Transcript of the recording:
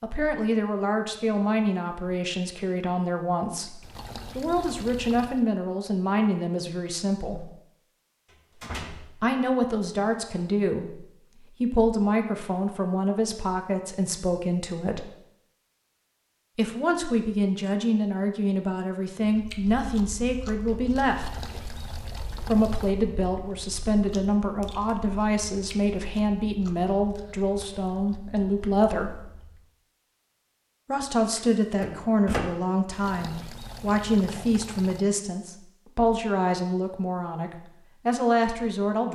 Apparently, there were large-scale mining operations carried on there once. The world is rich enough in minerals, and mining them is very simple. I know what those darts can do. He pulled a microphone from one of his pockets and spoke into it. If once we begin judging and arguing about everything, nothing sacred will be left. From a plated belt were suspended a number of odd devices made of hand-beaten metal, drilled stone, and looped leather. Rostov stood at that corner for a long time, watching the feast from a distance. Bulge your eyes and look moronic. As a last resort, I'll